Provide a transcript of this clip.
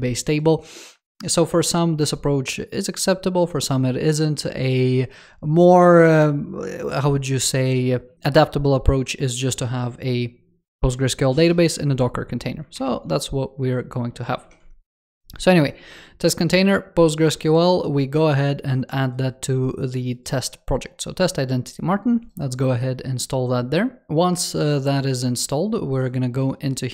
base table. So for some, this approach is acceptable, for some it isn't. A more, how would you say, adaptable approach is just to have a PostgreSQL database in a Docker container. So that's what we're going to have. So anyway, test container, PostgreSQL, we go ahead and add that to the test project. So test identity Martin, let's go ahead and install that there. Once that is installed, we're gonna go into